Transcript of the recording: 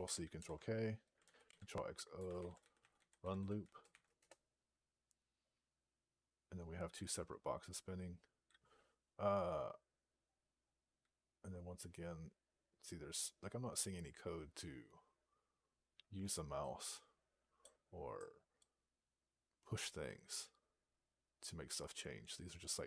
Control-C, Control-K, Control-XO, run loop. And then we have two separate boxes spinning. And then once again, see there's, like, I'm not seeing any code to use a mouse or push things to make stuff change. These are just like